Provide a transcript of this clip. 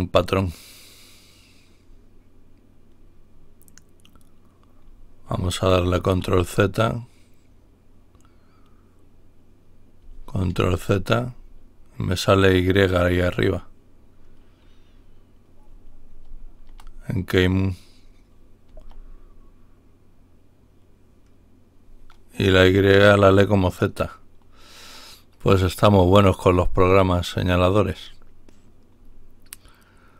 Un patrón. Vamos a darle a control Z. Control Z. Me sale Y ahí arriba. En Keymoon. Y la Y la lee como Z. Pues estamos buenos con los programas señaladores.